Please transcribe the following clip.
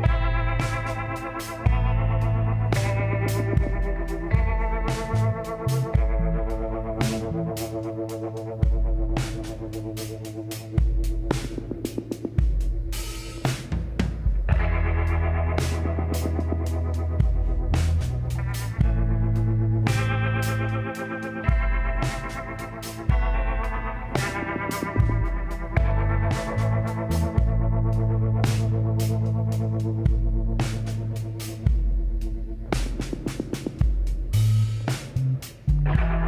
(no speech)